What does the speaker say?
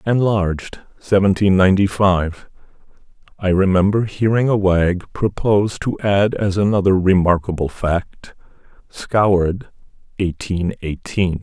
Enlarged, 1795. I remember hearing a wag propose to add as another remarkable fact, Scoured, 1818.